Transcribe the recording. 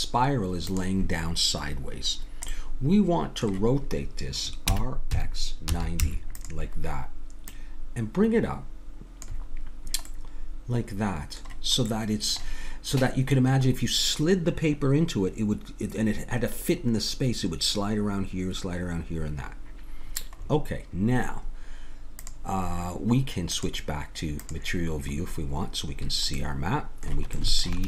spiral is laying down sideways. We want to rotate this RX 90 like that and bring it up like that, so that you can imagine if you slid the paper into it, and it had to fit in the space, it would slide around here, and that. Okay, now we can switch back to material view if we want, so we can see our map and we can see